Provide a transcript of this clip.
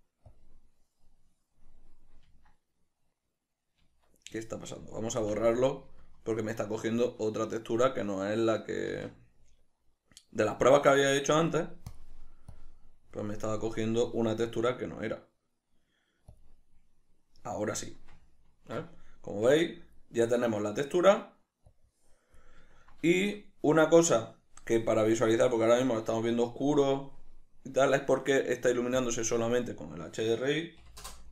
¿Qué está pasando? Vamos a borrarlo porque me está cogiendo otra textura que no es la que... De las pruebas que había hecho antes, pues me estaba cogiendo una textura que no era. Ahora sí. Como veis, ya tenemos la textura. Y una cosa que para visualizar, porque ahora mismo lo estamos viendo oscuro y tal, es porque está iluminándose solamente con el HDRI.